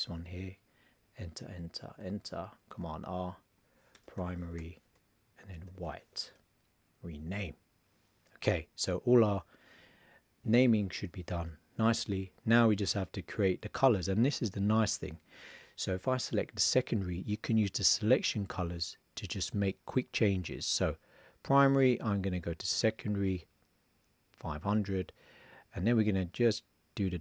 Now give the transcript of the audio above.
this one here, enter, enter, enter, Command R, primary, and then white, rename. Okay, so all our naming should be done nicely. Now we just have to create the colors, and this is the nice thing. So if I select the secondary, you can use the selection colors to just make quick changes. So primary, I'm going to go to secondary 500, and then we're going to just do the